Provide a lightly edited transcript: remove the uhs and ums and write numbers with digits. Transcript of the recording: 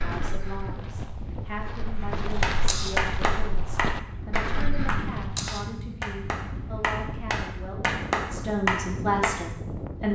House of Mars, half hidden by the limits of the edge of the hills, and a turn in the path brought into view a log cabin well built with stones and plaster, and